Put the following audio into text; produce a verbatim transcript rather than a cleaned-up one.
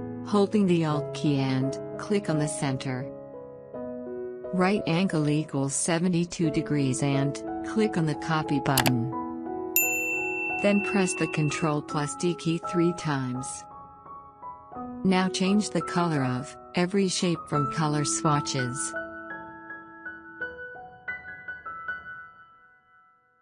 Holding the Alt key and click on the center. Right angle equals seventy-two degrees and click on the copy button. Then press the Ctrl plus D key three times. Now change the color of every shape from color swatches.